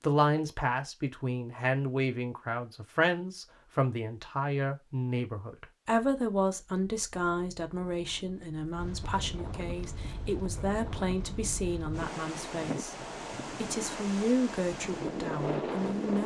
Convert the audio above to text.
The lines pass between hand-waving crowds of friends from the entire neighborhood. Ever there was undisguised admiration in a man's passionate gaze, it was there plain to be seen on that man's face. "It is for you, Gertrude McDowell, and you know